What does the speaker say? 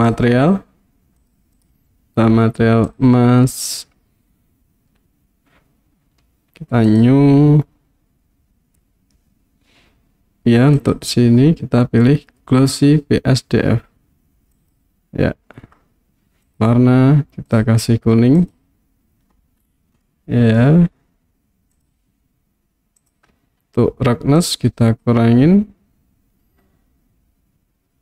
material emas, kita new ya. Untuk sini kita pilih glossy BSDF ya, warna kita kasih kuning ya. Untuk roughness kita kurangin